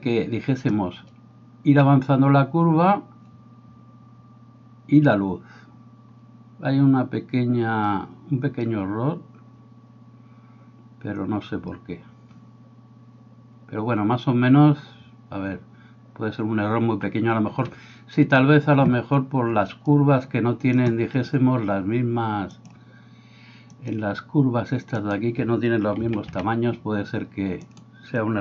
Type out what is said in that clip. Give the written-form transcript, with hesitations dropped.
que dijésemos ir avanzando la curva y la luz. Hay un pequeño error, pero no sé por qué. Pero bueno, más o menos, a ver, puede ser un error muy pequeño a lo mejor. Sí, tal vez a lo mejor por las curvas que no tienen, dijésemos, las mismas. En las curvas estas de aquí que no tienen los mismos tamaños, puede ser que sea un error.